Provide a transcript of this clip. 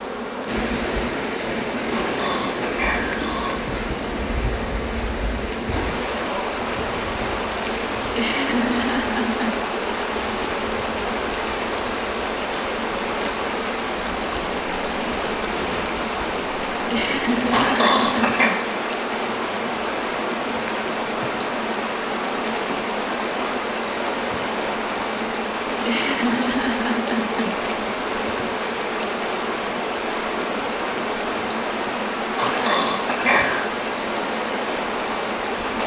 (no speech)